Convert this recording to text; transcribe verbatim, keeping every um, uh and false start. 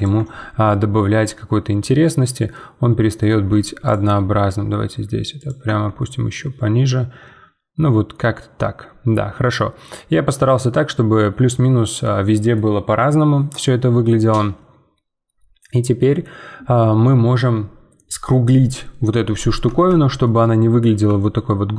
ему а, добавлять какой-то интересности, он перестает быть однообразным. Давайте здесь это прямо опустим еще пониже. Ну вот как-то так. Да, хорошо. Я постарался так, чтобы плюс-минус а, везде было по-разному, все это выглядело. И теперь а, мы можем скруглить вот эту всю штуковину, чтобы она не выглядела вот такой вот